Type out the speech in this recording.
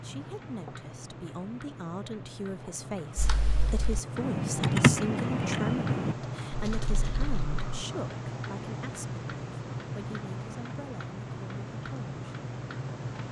She had noticed beyond the ardent hue of his face that his voice had a singular tremor in it, and that his hand shook like an aspen leaf when he laid his umbrella in the corner of the porch.